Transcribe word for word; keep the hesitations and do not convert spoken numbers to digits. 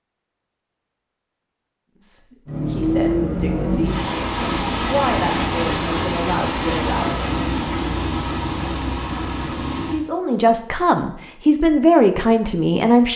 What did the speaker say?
he said with dignity. "Why that boy has been allowed to get about." "He's only just come. He's been very kind to me, and I'm